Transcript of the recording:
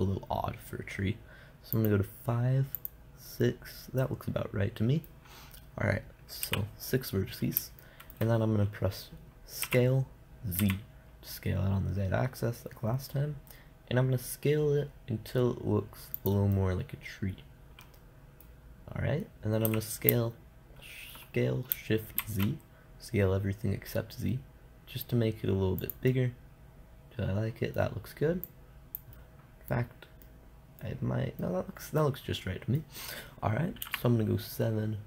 a little odd for a tree. So I'm going to go to 5, 6, that looks about right to me. Alright, so 6 vertices, and then I'm going to press scale Z to scale it on the Z axis like last time, and I'm going to scale it until it looks a little more like a tree. Alright, and then I'm going to scale Shift Z, scale everything except Z, just to make it a little bit bigger. Do I like it? That looks good. In fact, no, that looks just right to me. Alright, so I'm gonna go 7,